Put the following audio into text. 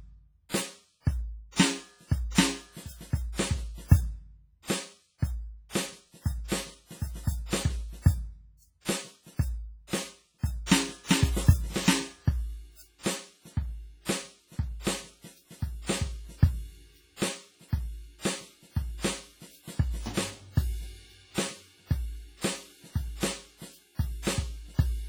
(no speech)